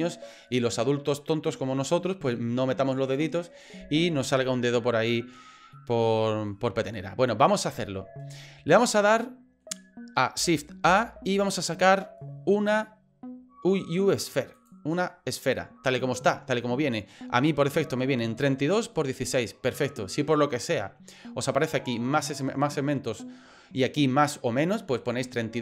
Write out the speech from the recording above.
y los adultos tontos como nosotros, pues no metamos los deditos y nos salga un dedo por ahí por petenera. Bueno, vamos a hacerlo. Le vamos a dar a Shift A y vamos a sacar una U-Sphere, una esfera, tal y como está, tal y como viene. A mí por defecto me viene en 32 por 16, perfecto. Si por lo que sea os aparece aquí más segmentos y aquí más o menos, pues ponéis 32